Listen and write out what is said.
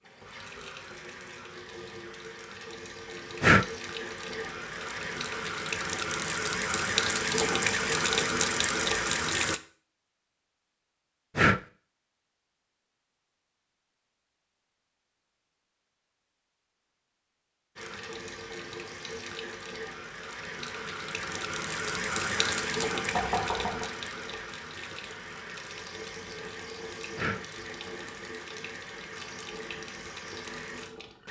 (no speech)